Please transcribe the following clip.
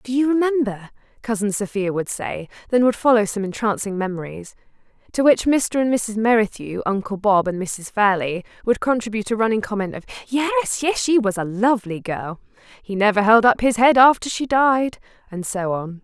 "Do you remember?" Cousin Sophia would say, then would follow some entrancing memories, to which Mr. and Mrs. Merrithew, Uncle Bob and Mrs. Fairley would contribute a running comment of, Yes, she was a lovely girl. He never held up his head after she died," and so on.